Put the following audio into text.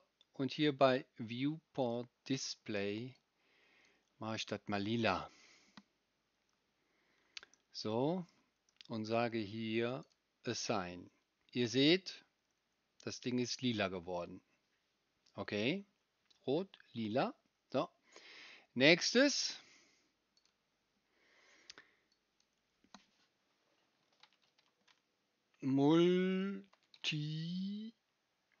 Und hier bei Viewport Display mache ich das mal lila. So, und sage hier Assign. Ihr seht, das Ding ist lila geworden. Okay, rot, lila. So, nächstes. Multi